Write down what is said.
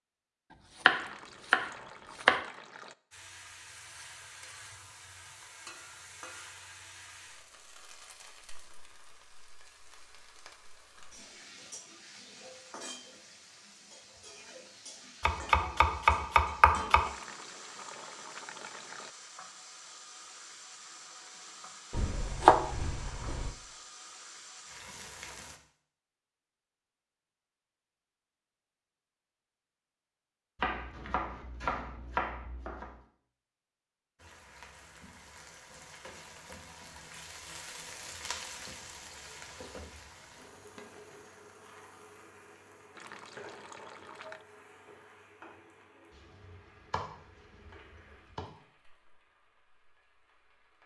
(no speech)